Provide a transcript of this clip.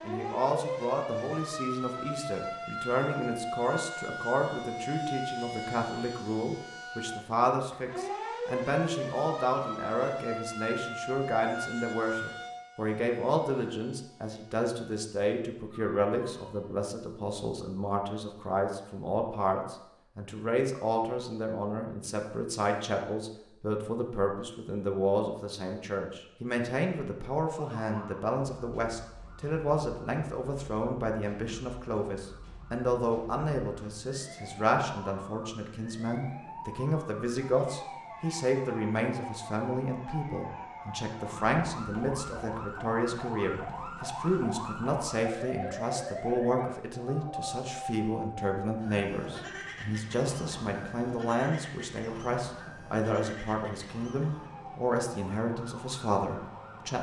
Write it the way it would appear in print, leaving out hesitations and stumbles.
And he also brought the holy season of Easter, returning in its course to accord with the true teaching of the Catholic rule, which the Fathers fixed, and banishing all doubt and error, gave his nation sure guidance in their worship. For he gave all diligence, as he does to this day, to procure relics of the blessed apostles and martyrs of Christ from all parts, and to raise altars in their honor in separate side chapels, built for the purpose within the walls of the same church. He maintained with a powerful hand the balance of the West, till it was at length overthrown by the ambition of Clovis, and although unable to assist his rash and unfortunate kinsman, the king of the Visigoths, he saved the remains of his family and people, and checked the Franks in the midst of their victorious career. His prudence could not safely entrust the bulwark of Italy to such feeble and turbulent neighbours, and his justice might claim the lands which they oppressed, either as a part of his kingdom or as the inheritance of his father.